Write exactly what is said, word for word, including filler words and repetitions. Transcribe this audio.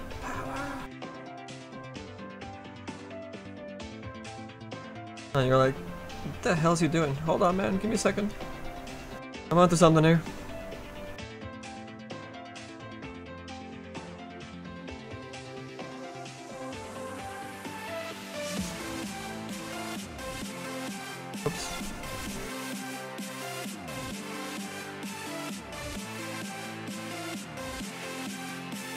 And you're like, what the hell's he doing? Hold on, man, give me a second. I'm onto something here. Oops.